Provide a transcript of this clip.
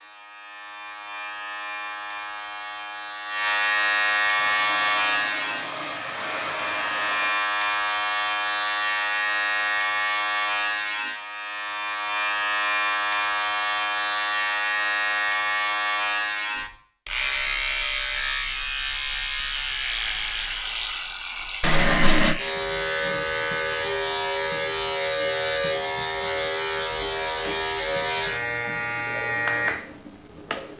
(no speech)